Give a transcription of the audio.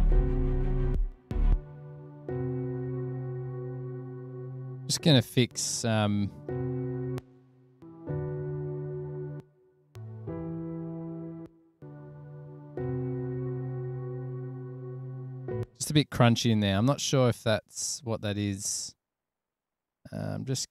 Just gonna fix just a bit crunchy in there. I'm not sure if that's what that is. I'm just